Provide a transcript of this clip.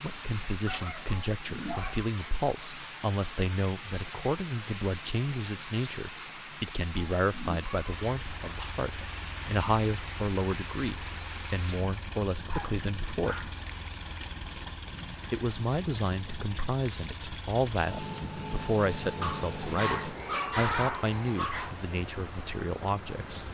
What can physicians conjecture from feeling the pulse, unless they know that according as the blood changes its nature, it can be rarefied by the warmth of the heart, in a higher or lower degree, and more or less quickly than before? It was my design to comprise in it all that, before I set myself to write it, I thought I knew of the nature of material objects.